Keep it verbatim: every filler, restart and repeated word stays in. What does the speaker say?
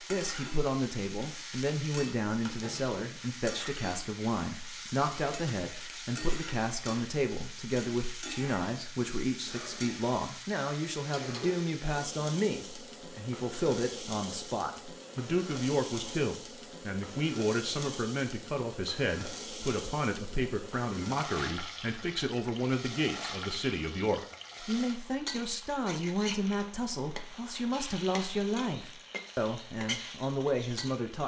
This he put on the table, and then he went down into the cellar and fetched a cask of wine, knocked out the head, and put the cask on the table, together with two knives, which were each six feet long. Now you shall have the doom you passed on me. And he fulfilled it on the spot. The Duke of York was killed, and the Queen ordered some of her men to cut off his head, put upon it a paper crown in mockery, and fix it over one of the gates of the city of York. You may thank your stars you weren't in that tussle, else you must have lost your life. So, and on the way his mother taught